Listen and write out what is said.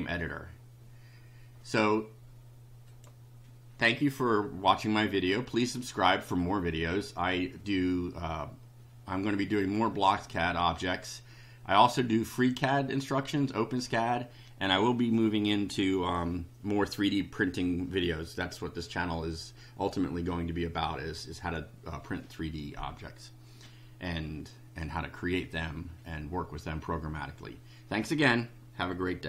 editor. So thank you for watching my video. Please subscribe for more videos. I'm going to be doing more BlocksCAD objects. I also do FreeCAD instructions, OpenSCAD, and I will be moving into more 3D printing videos. That's what this channel is ultimately going to be about, is how to print 3D objects and how to create them and work with them programmatically. Thanks again. Have a great day.